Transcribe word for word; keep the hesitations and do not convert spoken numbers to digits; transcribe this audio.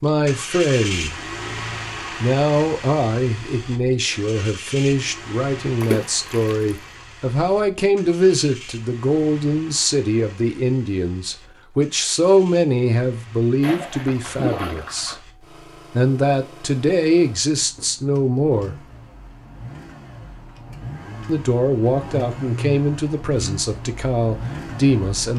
My friend, now I, Ignacio, have finished writing that story of how I came to visit the golden city of the Indians, which so many have believed to be fabulous, and that today exists no more. The door walked out and came into the presence of Tikal, Demas, and